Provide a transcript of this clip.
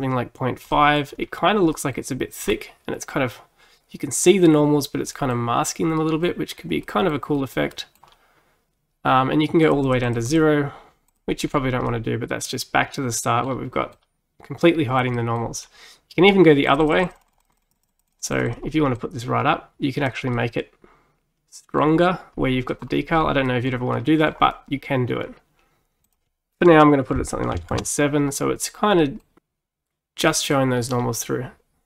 like 0.5, it kind of looks like it's a bit thick, and it's kind of, you can see the normals, but it's kind of masking them a little bit, which could be kind of a cool effect. And you can go all the way down to 0, which you probably don't want to do, but that's just back to the start where we've got completely hiding the normals. You can even go the other way. So if you want to put this right up, you can actually make it stronger where you've got the decal. I don't know if you'd ever want to do that, but you can do it. For now, I'm going to put it at something like 0.7, so it's kind of just showing those normals through.